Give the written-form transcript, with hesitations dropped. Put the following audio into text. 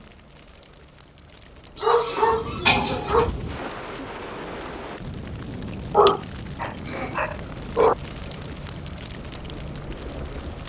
(no speech)